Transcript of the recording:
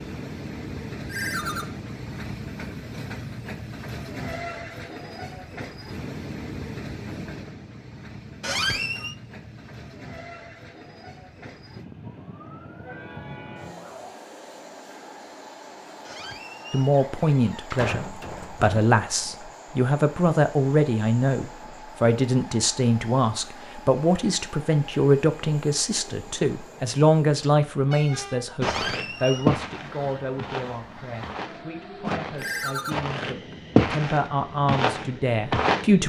To more poignant pleasure. But alas, you have a brother already, I know, for I didn't disdain to ask, but what is to prevent your adopting a sister too? As long as life remains there's hope, though rustic God, O hear our prayer. Great by hope, I do in hope, temper our arms to dare. Few to